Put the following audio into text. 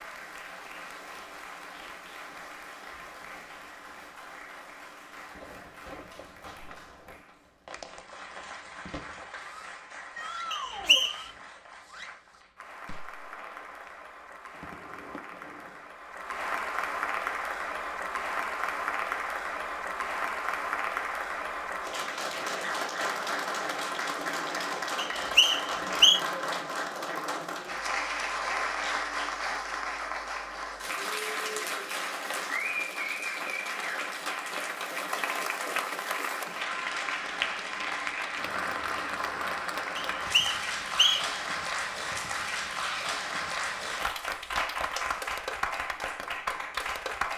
(no speech)